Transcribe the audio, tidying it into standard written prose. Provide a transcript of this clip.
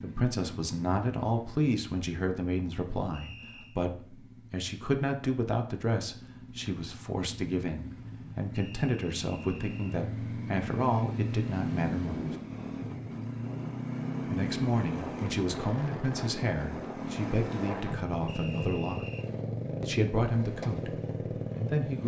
The princess was not at all pleased when she heard the maiden's reply, but, as she could not do without the dress, she was forced to give in, and contented herself with thinking that after all it did not matter much. The next morning, when she was combing the prince's hair, she begged leave to cut off another lock. She had brought him the coat, and then he grew